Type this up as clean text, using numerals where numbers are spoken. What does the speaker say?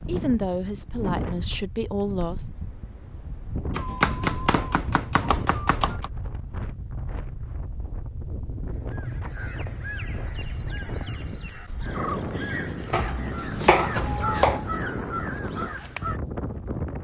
even though his politeness should be all lost.